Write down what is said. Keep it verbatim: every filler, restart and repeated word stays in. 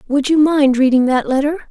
Would you mind reading that letter?